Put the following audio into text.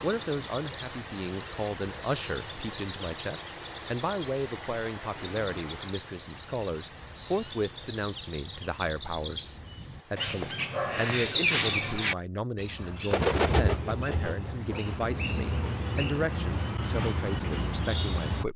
One of those unhappy beings called an usher peeped into my chest, and by way of acquiring popularity with the mistress and scholars, forthwith denounced me to the higher powers. And the interval between my nomination and joining was spent by my parents in giving advice to me, and directions to the several tradesmen respecting my equipment.